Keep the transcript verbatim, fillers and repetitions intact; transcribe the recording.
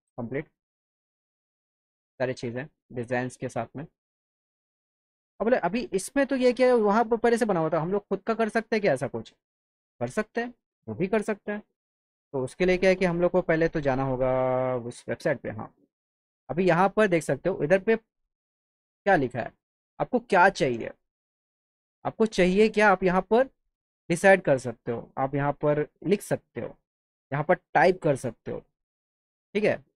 Complete सारी चीज़ें designs के साथ में। अब बोले अभी इसमें तो ये क्या वहाँ पर पहले से बना हुआ था, हम लोग खुद का कर सकते हैं क्या? ऐसा कुछ कर सकते हैं, वो भी कर सकते हैं। तो उसके लिए क्या है कि हम लोग को पहले तो जाना होगा उस वेबसाइट पे। हाँ अभी यहाँ पर देख सकते हो इधर पे क्या लिखा है, आपको क्या चाहिए, आपको चाहिए क्या, आप यहाँ पर डिसाइड कर सकते हो, आप यहाँ पर लिख सकते हो, यहाँ पर टाइप कर सकते हो। ठीक है,